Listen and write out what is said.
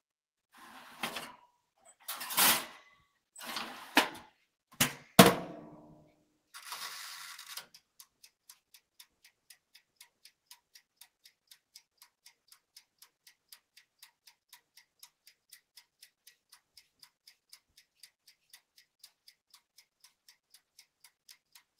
(no speech)